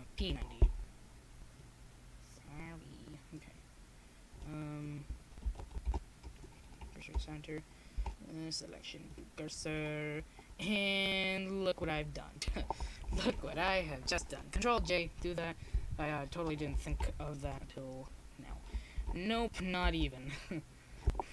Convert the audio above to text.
P90. Sorry. Okay. Cursor center. Selection cursor. And look what I've done. Look what I have just done. Control J, do that. I totally didn't think of that until now. Nope, not even.